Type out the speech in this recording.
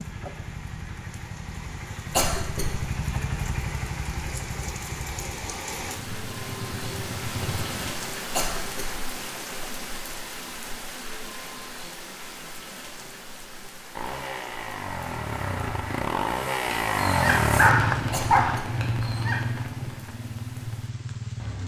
(no speech)